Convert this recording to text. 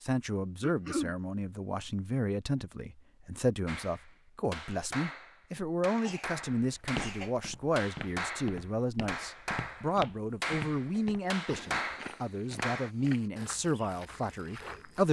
Sancho observed the ceremony of the washing very attentively, and said to himself, God bless me, if it were only the custom in this country to wash squires' beards too, as well as knights. Broad wrote of overweening ambition, others that of mean and servile flattery, others